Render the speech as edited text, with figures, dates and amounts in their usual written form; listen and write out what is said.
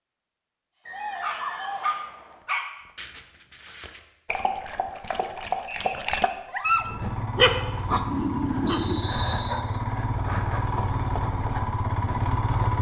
(no speech)